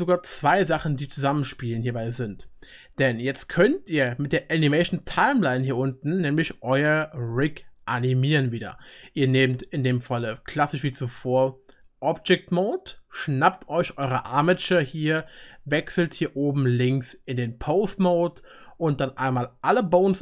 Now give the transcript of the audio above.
sogar 2 Sachen, die zusammenspielen hierbei sind. Denn jetzt könnt ihr mit der Animation Timeline hier unten nämlich euer Rig animieren wieder. Ihr nehmt in dem Falle klassisch wie zuvor Object Mode, schnappt euch eure Armature hier, wechselt hier oben links in den Pose Mode und dann einmal alle Bones